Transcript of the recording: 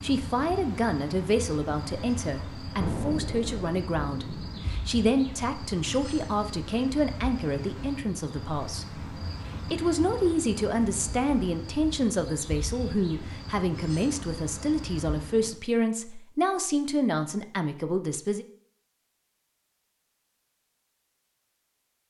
She fired a gun at a vessel about to enter and forced her to run aground. She then tacked and shortly after came to an anchor at the entrance of the pass. It was not easy to understand the intentions of this vessel who, having commenced with hostilities on her first appearance, now seemed to announce an amicable disposition.